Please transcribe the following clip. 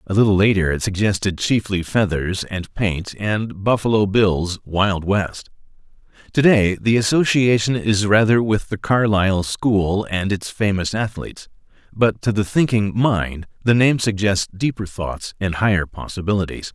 A little later, it suggested chiefly feathers and paint and Buffalo Bill's Wild West. Today, the association is rather with the Carlisle School and its famous athletes, but to the thinking mind, the name suggests deeper thoughts and higher possibilities.